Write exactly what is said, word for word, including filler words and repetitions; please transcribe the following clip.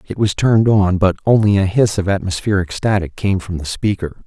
It was turned on, but only a hiss of atmospheric static came from the speaker.